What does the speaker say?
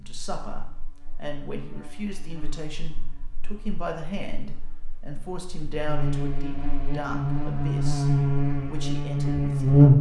to supper, and when he refused the invitation, took him by the hand and forced him down into a deep, dark abyss, which he entered with him.